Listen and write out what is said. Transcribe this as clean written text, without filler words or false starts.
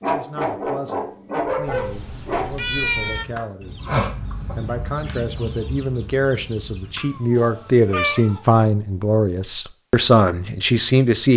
It was not a pleasant, clean, or beautiful locality, and by contrast with it, even the garishness of the cheap New York theaters seemed fine and glorious. Her son, and she seemed to see